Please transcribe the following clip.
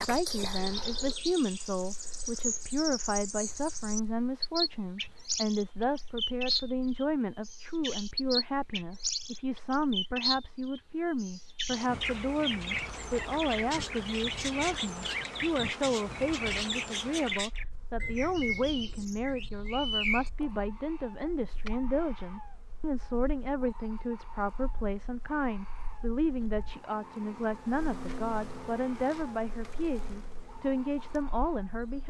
Psyche, then, is the human soul, which is purified by sufferings and misfortunes, and is thus prepared for the enjoyment of true and pure happiness. If you saw me, perhaps you would fear me, perhaps adore me, but all I ask of you is to love me. You are so ill-favored and disagreeable that the only way you can merit your lover must be by dint of industry and diligence, and sorting everything to its proper place and kind, believing that she ought to neglect none of the gods, but endeavor by her piety to engage them all in her behalf.